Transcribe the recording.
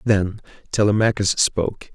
Then Telemachus spoke.